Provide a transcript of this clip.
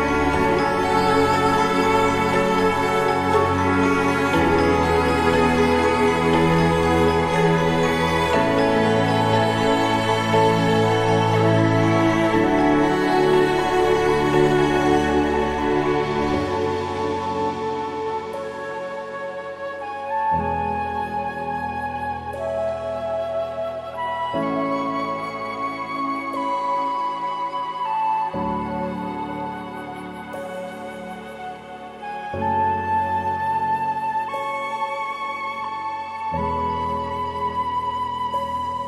(no speech)